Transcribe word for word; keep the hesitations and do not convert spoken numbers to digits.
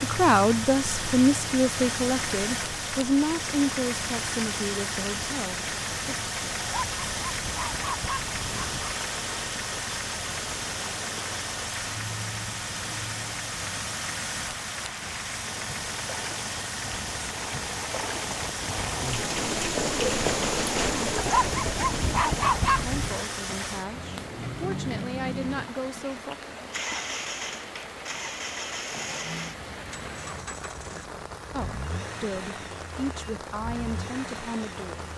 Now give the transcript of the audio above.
The crowd, thus promiscuously collected, was not in close proximity with the hotel. Fortunately, I did not go so far. Oh, stood, each with eye intent upon the door.